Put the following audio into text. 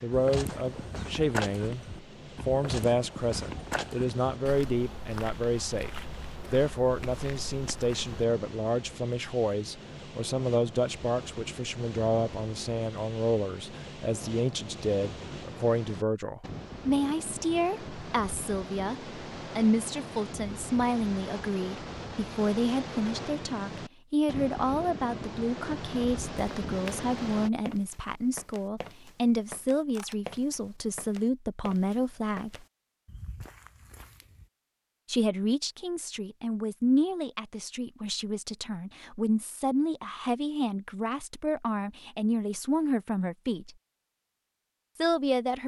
The road of Scheveningen forms a vast crescent. It is not very deep and not very safe. Therefore, nothing is seen stationed there but large Flemish hoys, or some of those Dutch barks which fishermen draw up on the sand on rollers, as the ancients did, according to Virgil. "May I steer?" asked Sylvia, and Mr. Fulton smilingly agreed. Before they had finished their talk, he had heard all about the blue cockades that the girls had worn at Miss Patten's school, and of Sylvia's refusal to salute the palmetto flag. She had reached King Street and was nearly at the street where she was to turn, when suddenly a heavy hand grasped her arm and nearly swung her from her feet. Sylvia, that her